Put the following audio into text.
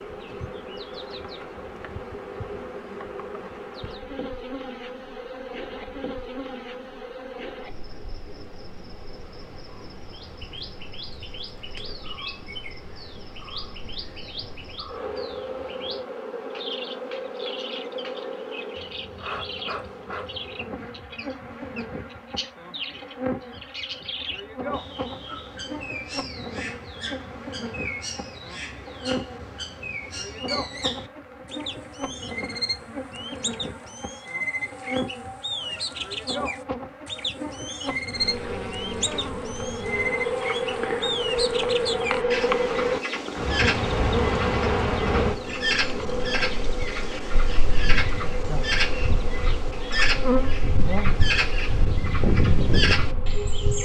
(no speech)